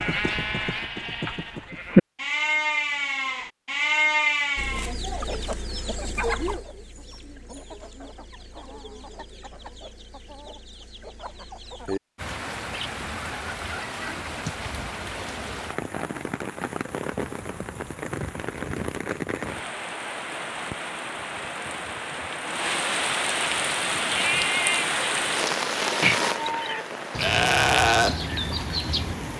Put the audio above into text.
(no speech)